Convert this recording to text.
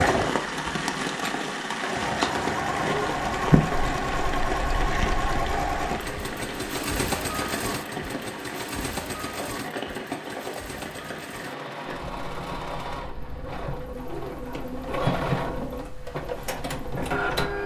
(no speech)